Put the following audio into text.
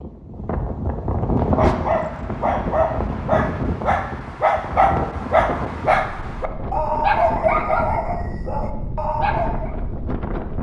(no speech)